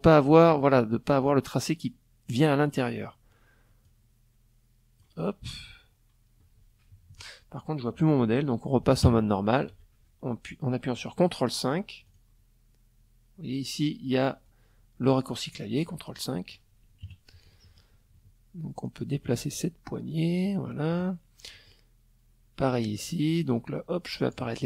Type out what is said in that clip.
pas avoir le tracé qui vient à l'intérieur. Hop. Par contre, je vois plus mon modèle, donc on repasse en mode normal, en appuyant sur CTRL 5. Vous voyez ici, il y a le raccourci clavier, CTRL 5. Donc on peut déplacer cette poignée, voilà. Pareil ici, donc là, hop, je fais apparaître